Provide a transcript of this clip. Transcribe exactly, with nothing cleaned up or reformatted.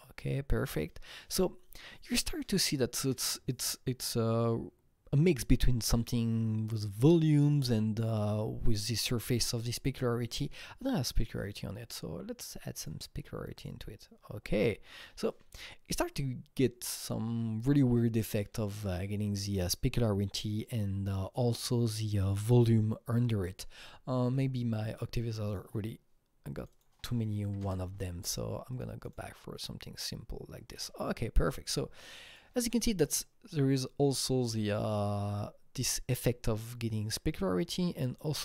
Okay, perfect. So you start to see that it's it's it's uh, a mix between something with volumes and uh, with the surface of the specularity. I don't have specularity on it, so let's add some specularity into it. Okay, so you start to get some really weird effect of uh, getting the uh, specularity and uh, also the uh, volume under it. Uh, maybe my octaves are really, I got too many one of them, so I'm gonna go back for something simple like this. Okay, perfect. So as you can see, that's there is also the uh, this effect of getting specularity and also